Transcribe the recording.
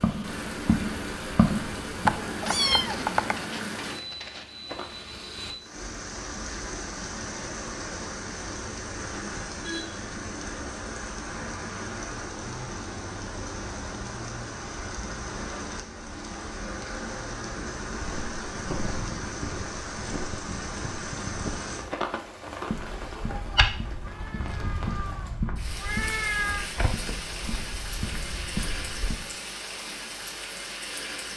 (no speech)